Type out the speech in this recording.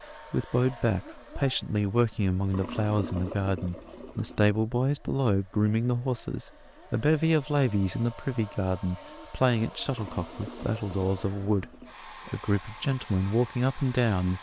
with bowed back, patiently working among the flowers in the garden, the stable boys below grooming the horses, a bevy of ladies in the privy garden playing at shuttlecock with battledores of wood, a group of gentlemen walking up and down